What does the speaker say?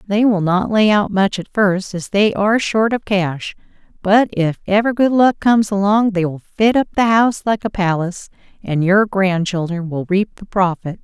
They will not lay out much at first as they are short of cash, but if ever good luck comes along, they will fit up the house like a palace, and your grandchildren will reap the profit.